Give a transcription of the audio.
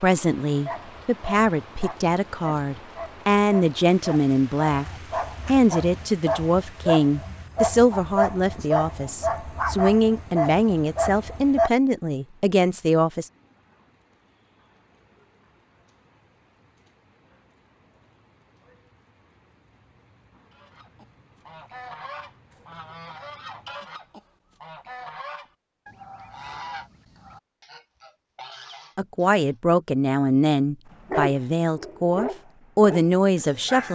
Presently, the parrot picked out a card, and the gentleman in black handed it to the Dwarf King. The silver heart left the office, swinging and banging itself independently against the office. A quiet broken now and then by a veiled cough or the noise of shuffling